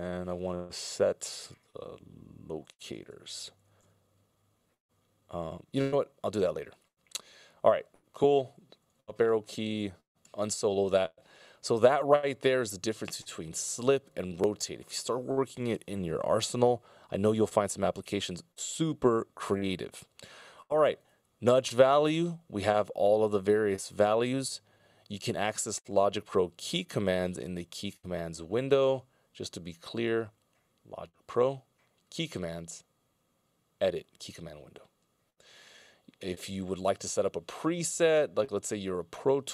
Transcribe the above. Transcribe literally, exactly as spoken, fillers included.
And I want to set uh, locators. Um, you know what? I'll do that later. All right, cool. Up arrow key, unsolo that. So that right there is the difference between slip and rotate. If you start working it in your arsenal, I know you'll find some applications super creative. All right, nudge value. We have all of the various values. You can access Logic Pro key commands in the key commands window. Just to be clear, Logic Pro, key commands, edit, key command window. If you would like to set up a preset, like let's say you're a Pro